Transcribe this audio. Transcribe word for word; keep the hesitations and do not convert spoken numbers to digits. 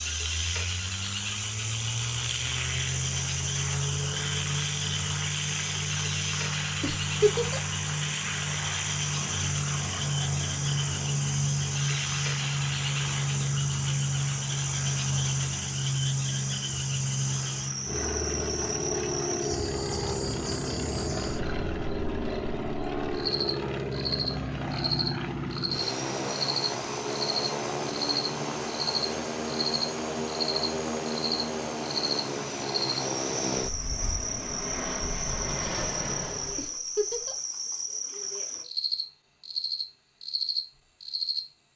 (no speech)